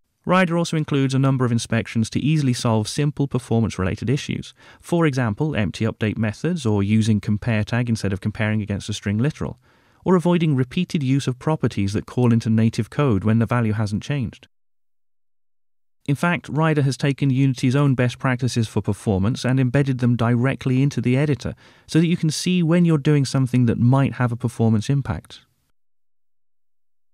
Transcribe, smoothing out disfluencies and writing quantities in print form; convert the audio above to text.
Rider also includes a number of inspections to easily solve simple performance-related issues. For example, empty update methods, or using compare tag instead of comparing against a string literal, or avoiding repeated use of properties that call into native code when the value hasn't changed. In fact, Rider has taken Unity's own best practices for performance and embedded them directly into the editor, so that you can see when you're doing something that might have a performance impact.